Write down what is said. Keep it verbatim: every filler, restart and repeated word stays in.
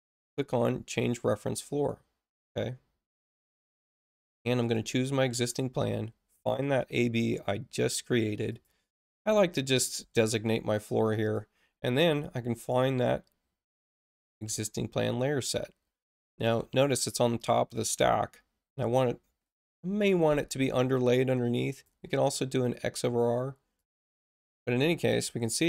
click on change reference floor. Okay. And I'm going to choose my existing plan, find that A B I just created. I like to just designate my floor here, and then I can find that existing plan layer set. Now notice it's on the top of the stack, and I want it, I may want it to be underlaid underneath. We can also do an X over R, but in any case, we can see